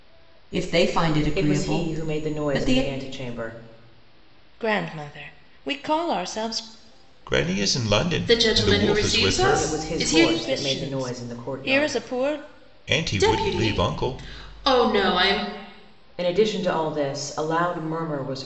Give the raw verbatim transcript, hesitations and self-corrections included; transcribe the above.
if they find it agreeable. It was he who made the noise in the antechamber. Grandmother, we call ourselves... Granny is in London. The gentleman who receives us? It was his horse that made the noise in the courtyard. Here is a poor... Auntie wouldn't leave Uncle. Oh no, I'm... In addition to all this, a loud murmur was